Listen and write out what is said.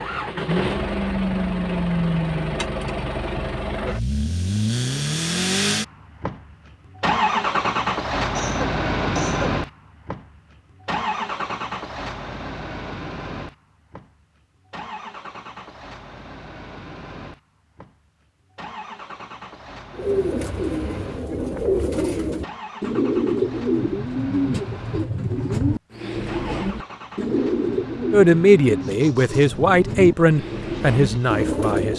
Immediately with his white apron and his knife by his